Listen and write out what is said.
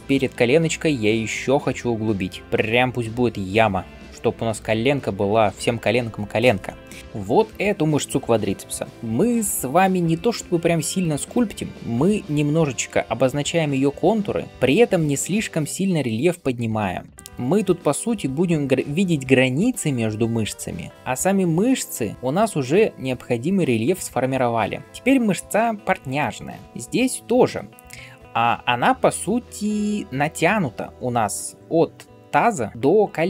перед коленочкой я еще хочу углубить. Прям пусть будет яма, чтобы у нас коленка была всем коленкам коленка. Вот эту мышцу квадрицепса мы с вами не то чтобы прям сильно скульптим, мы немножечко обозначаем ее контуры, при этом не слишком сильно рельеф поднимаем. Мы тут по сути будем видеть границы между мышцами, а сами мышцы у нас уже необходимый рельеф сформировали. Теперь мышца портняжная. Здесь тоже. Она по сути натянута у нас от таза до колена.